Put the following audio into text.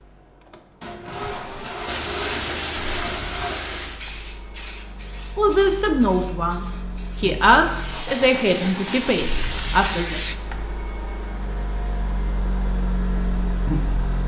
Was a snub-nosed one? He asked as I had anticipated after the